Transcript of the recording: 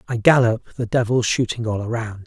I gallop, the devils shooting all around.